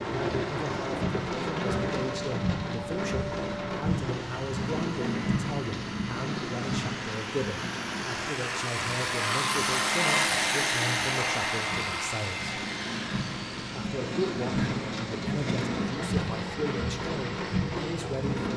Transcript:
The function handling hours blinding to tell them and when a chapter is given, after which I heard the miserable sinner return from the chapel to their cells. After a good walk and the energetic use of my 3-inch drill, I was ready for